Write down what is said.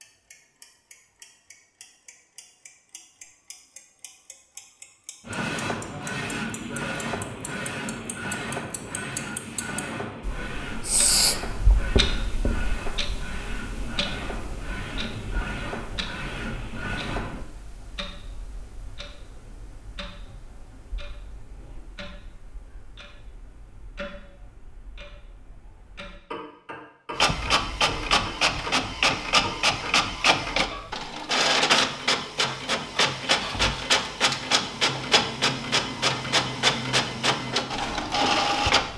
(no speech)